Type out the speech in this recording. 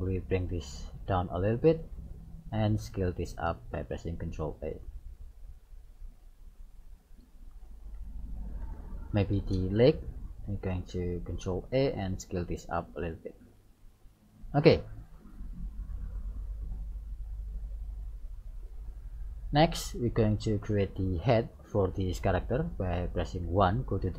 We bring this down a little bit and scale this up by pressing Ctrl A. Maybe the leg, I'm going to Ctrl A and scale this up a little bit. Okay. Next, we're going to create the head for this character by pressing 1, go to